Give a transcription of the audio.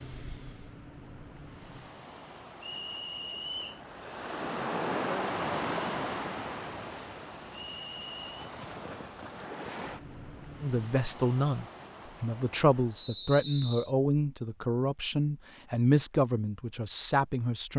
The Vestal Nun, and of the troubles that threaten her owing to the corruption and misgovernment which are sapping her strength.